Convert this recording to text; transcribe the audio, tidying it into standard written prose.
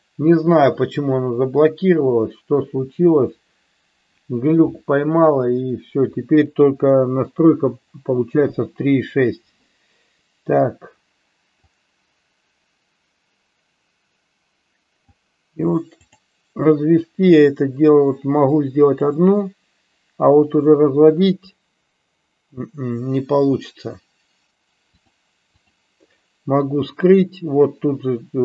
Не знаю, почему она заблокировалась, что случилось. Глюк поймала и все. Теперь только настройка получается в 3.6. Так. И вот развести я это дело вот могу сделать одну, а вот уже разводить не получится. Могу скрыть. Вот тут